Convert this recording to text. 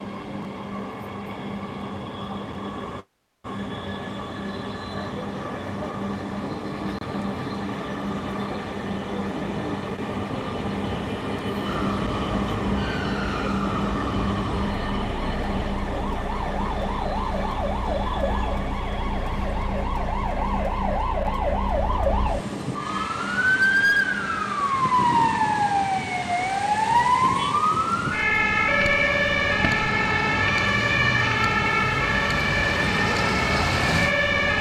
(no speech)